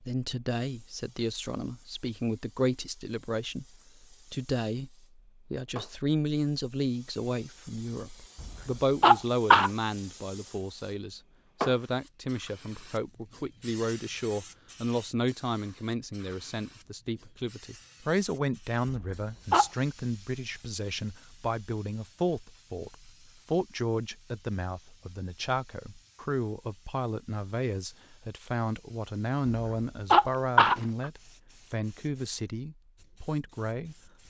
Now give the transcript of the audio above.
"Then today," said the astronomer, speaking with the greatest deliberation, "today we are just 3 millions of leagues away from Europe." The boat was lowered and manned by the 4 sailors. Servadac, Timascheff, and Procope were quickly rowed ashore, and lost no time in commencing their ascent of the steep acclivity. Fraser went down the river and strengthened British possession by building a 4th fort, Fort George, at the mouth of the Nechaco. Crew of pilot Narvaez had found what are now known as Burrard Inlet, Vancouver City, Point Grey,